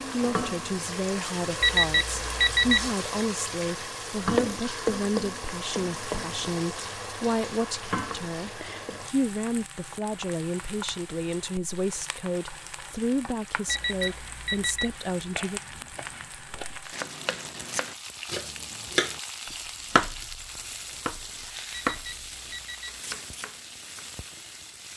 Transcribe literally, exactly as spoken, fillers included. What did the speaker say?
loved her to his very heart of hearts, and had, honestly, for her but the rendered passion of passion. Why, what kept her? He rammed the flageolet impatiently into his waistcoat, threw back his cloak, and stepped out into the...